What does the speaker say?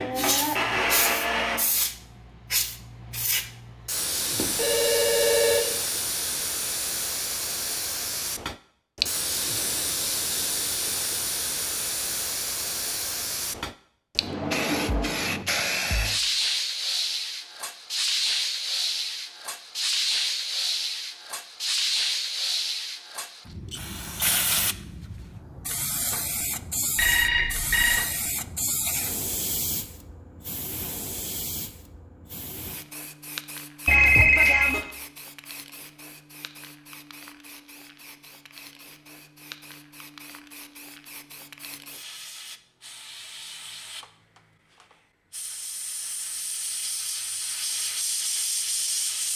(no speech)